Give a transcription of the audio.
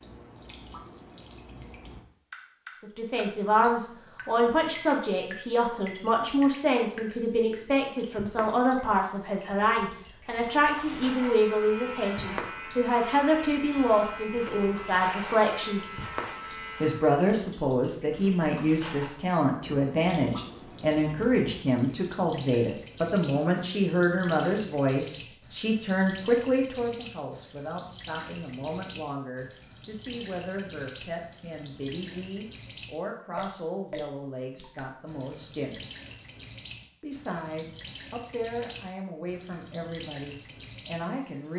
The defensive arms, on which subject he uttered much more sense than could have been expected from some other parts of his harangue, and attracted even Waverley's attention, who had hitherto been lost in his own sad reflections. His brother supposed that he might use this talent to advantage, and encouraged him to cultivate it. But the moment she heard her mother's voice, she turned quickly toward the house without stopping a moment longer to see whether her pet hen Biddy Bee or cross old Yellowlegs got the most dinner. Besides, up there I am away from everybody, and I can